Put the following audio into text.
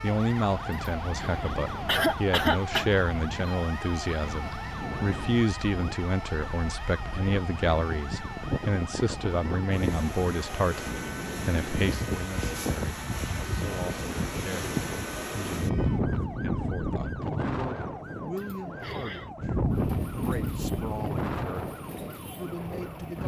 The only malcontent was Hecabutt. He had no share in the general enthusiasm, refused even to enter or inspect any of the galleries, and insisted on remaining on board as Tartan, and if hastily necessary, so also with care, ingenuity, and forethought. William Hardinge, great sprawling Turk, would have made to the